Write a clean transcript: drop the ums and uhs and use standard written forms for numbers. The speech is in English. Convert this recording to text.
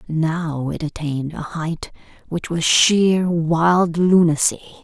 Now it attained a height which was sheer wild lunacy.